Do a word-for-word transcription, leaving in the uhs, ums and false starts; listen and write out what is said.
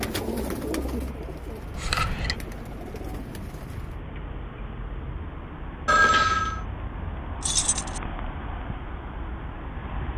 (no speech)